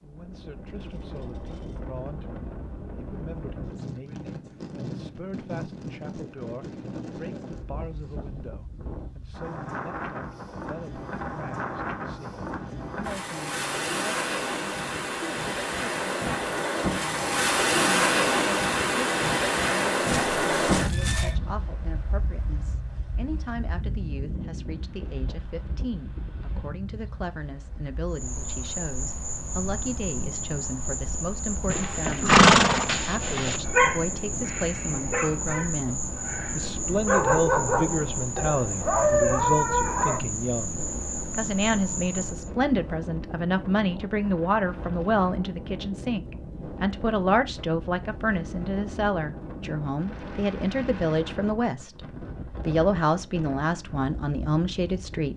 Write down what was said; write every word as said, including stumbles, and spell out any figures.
When Sir Tristram saw the people drawn to him, he remembered his naked, and spurred fast the chapel door, and brake the bars of a window, and so the electron fell into the crags to the sea. Such awful inappropriateness. Any time after the youth has reached the age of fifteen, according to the cleverness and ability which he shows, a lucky day is chosen for this most important ceremony, after which the boy takes his place among full-grown men. His splendid health and vigorous mentality are the results of thinking young. Cousin Anne has made us a splendid present of enough money to bring the water from the well into the kitchen sink, and to put a large stove like a furnace into the cellar. Home, they had entered the village from the west, the yellow house being the last one on the elm-shaded street.